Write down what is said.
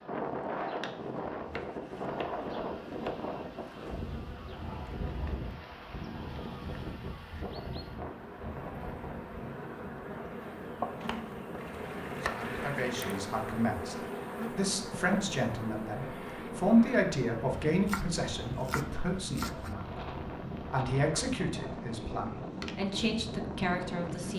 Are commenced. This French gentleman then formed the idea of gaining possession of the personal land, and he executed his plan. And changed the character of the scene.